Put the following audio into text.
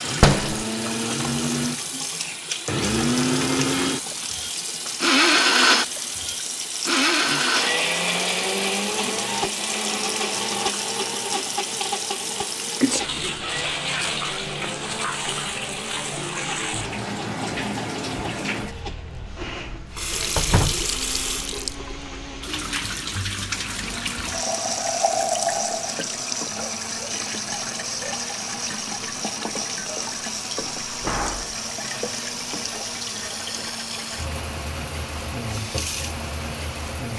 (no speech)